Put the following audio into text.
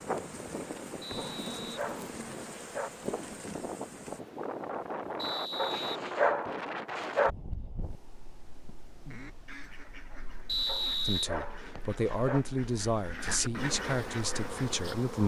But they ardently desire to see each characteristic feature a little